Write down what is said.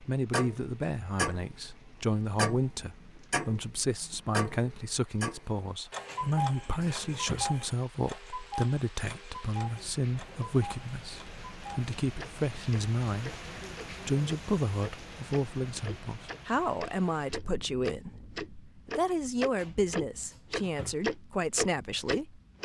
Many believe that the bear hibernates during the whole winter and subsists by mechanically sucking its paws. A man who piously shuts himself up to meditate upon the sin of wickedness and to keep it fresh in his mind joins a brotherhood of awful examples. How am I to put you in? That is your business, she answered, quite snappishly.